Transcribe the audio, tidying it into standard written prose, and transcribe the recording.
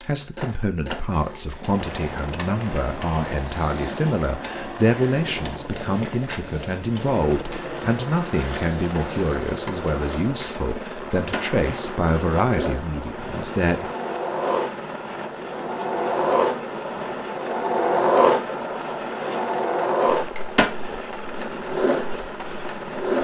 As the component parts of quantity and number are entirely similar, their relations become intricate and involved, and nothing can be more curious as well as useful than to trace by a variety of mediums their